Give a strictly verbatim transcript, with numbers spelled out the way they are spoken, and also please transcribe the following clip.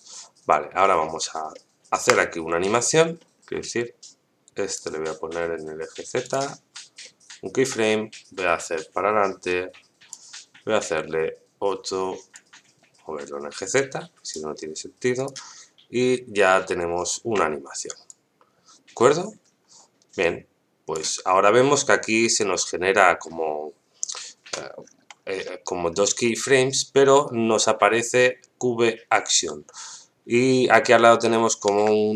Vale, ahora vamos a hacer aquí una animación, quiero decir, este le voy a poner en el eje Z, un keyframe, voy a hacer para adelante, voy a hacerle ocho, moverlo en el eje Z, si no tiene sentido, y ya tenemos una animación, ¿de acuerdo? Bien, pues ahora vemos que aquí se nos genera como, eh, eh, como dos keyframes, pero nos aparece Cube Action. Y aquí al lado tenemos como un